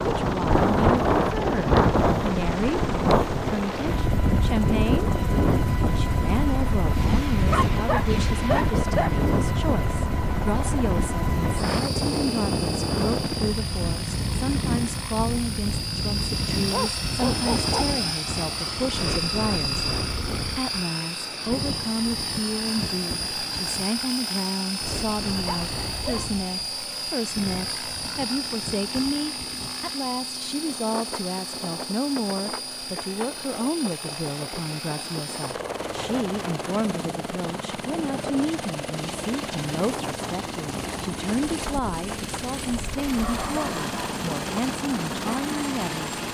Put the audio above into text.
Which bottle do you prefer? Canary? Hermitage? Champagne? Champagne or Bretagne is out of which His Majesty made his choice. Graciosa in solitude and darkness groped through the forest, sometimes crawling against the trunks of trees, sometimes tearing herself with bushes and briars. At last, overcome with fear and grief, she sank on the ground, sobbing out, "Percinet, Percinet, have you forsaken me?" At last she resolved to ask help no more, but to work her own wicked will upon Graciosa. She, informed of his approach, went out to meet him and received him most respectfully. She turned to fly, but saw him standing before her, more handsome and charming than ever.